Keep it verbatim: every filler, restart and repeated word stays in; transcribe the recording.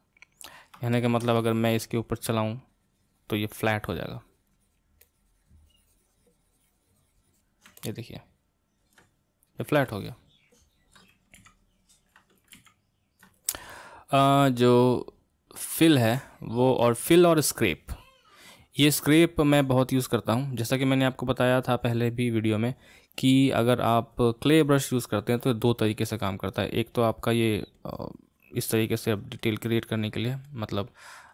कहने का मतलब अगर मैं इसके ऊपर चलाऊं तो ये फ्लैट हो जाएगा। ये देखिए ये फ्लैट हो गया। आ, जो फिल है वो, और फिल और स्क्रैप, ये स्क्रैप मैं बहुत यूज़ करता हूँ। जैसा कि मैंने आपको बताया था पहले भी वीडियो में कि अगर आप क्ले ब्रश यूज़ करते हैं तो दो तरीके से काम करता है। एक तो आपका ये इस तरीके से डिटेल क्रिएट करने के लिए, मतलब